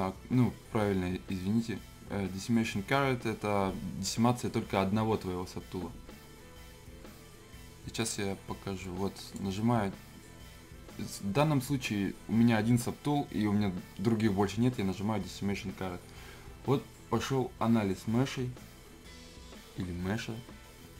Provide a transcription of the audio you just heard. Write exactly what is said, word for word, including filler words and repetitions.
Так, ну, правильно, извините. Decimation Carrot — это десимация только одного твоего сабтула. Сейчас я покажу. Вот, нажимаю. В данном случае у меня один сабтул, и у меня других больше нет. Я нажимаю Decimation Carrot. Вот пошел анализ мешей. Или меша.